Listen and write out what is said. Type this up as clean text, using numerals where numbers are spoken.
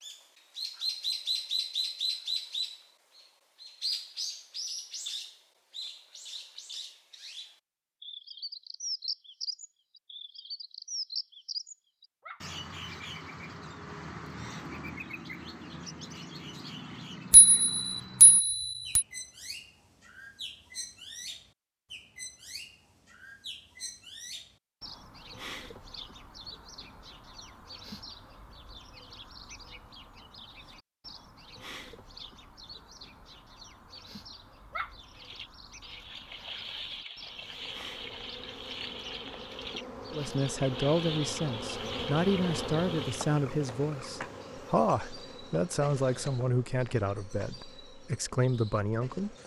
Had dulled every sense, not even a start at the sound of his voice. "Ha! That sounds like someone who can't get out of bed," exclaimed the bunny uncle,